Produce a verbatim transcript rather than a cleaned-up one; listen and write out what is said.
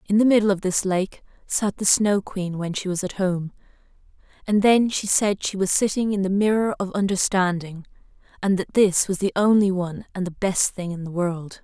In the middle of this lake sat the Snow Queen when she was at home, and then she said she was sitting in the mirror of understanding, and that this was the only one and the best thing in the world.